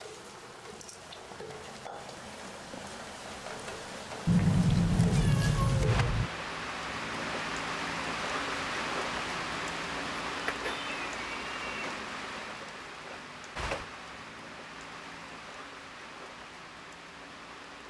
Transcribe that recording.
(no speech)